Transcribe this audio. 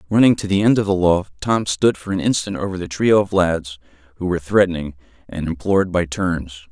Running to the end of the loft, Tom stood for an instant over the trio of lads who were threatening and implored by turns.